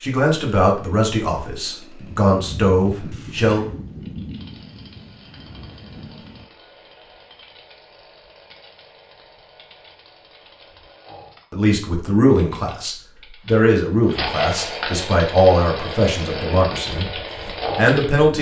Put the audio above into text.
She glanced about the rusty office. Gaunt stove, shelf. At least with the ruling class. There is a ruling class, despite all our professions of democracy. And the penalty